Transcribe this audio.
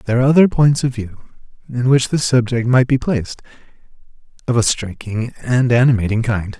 There are other points of view in which this subject might be placed, of a striking and animating kind.